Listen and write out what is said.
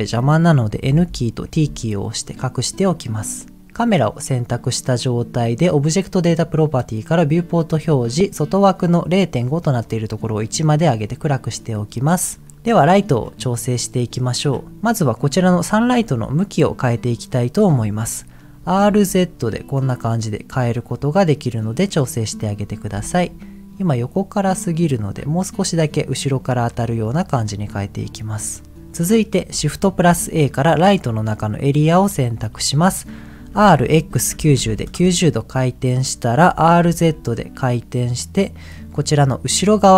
邪魔なので N キーと T キーを押して隠しておきます。カメラを選択した状態でオブジェクトデータプロパティからビューポート表示外枠の 0.5 となっているところを1まで上げて暗くしておきます。ではライトを調整していきましょう。まずはこちらのサンライトの向きを変えていきたいと思います。RZ でこんな感じで変えることができるので調整してあげてください。今横から過ぎるのでもう少しだけ後ろから当たるような感じに変えていきます。続いて Shift+A からライトの中のエリアを選択します。RX90 で90度回転したら RZ で回転してこちらの後ろ側